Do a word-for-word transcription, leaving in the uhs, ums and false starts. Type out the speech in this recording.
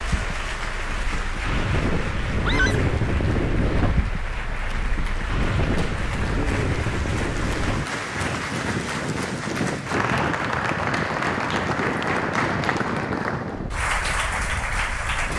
(no speech)